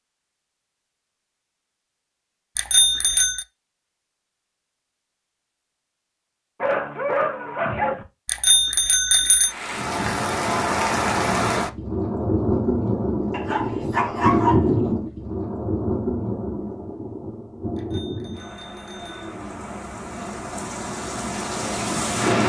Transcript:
(no speech)